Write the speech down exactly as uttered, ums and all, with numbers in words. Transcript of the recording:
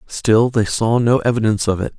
Still, they saw no evidence of it.